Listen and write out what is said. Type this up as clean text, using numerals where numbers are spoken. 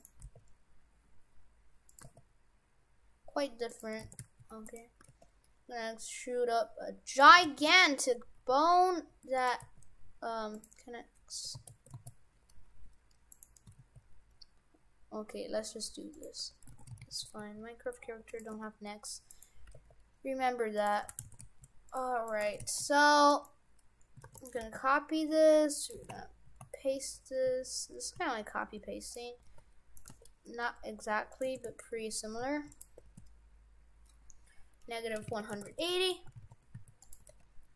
quite different. Okay, let's shoot up a gigantic bone that connects. Okay, let's just do this. It's fine. Minecraft character don't have necks. Remember that. Alright, so I'm gonna copy this. We're gonna paste this. This is kind of like copy pasting. Not exactly, but pretty similar. -180.